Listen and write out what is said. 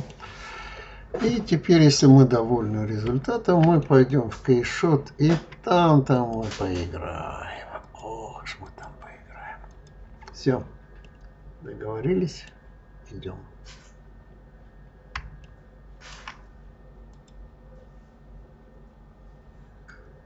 И теперь, если мы довольны результатом, мы пойдем в кейшот, и там-то мы поиграем. Ох, мы там поиграем. Все, договорились, идем.